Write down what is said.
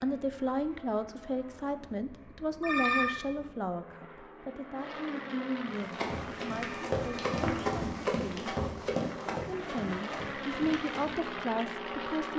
Under the flying clouds of her excitement, it was no longer a shallow flower cup, but a darkly revealing rim that might hold a torchlight stream. One penny was maybe out of class because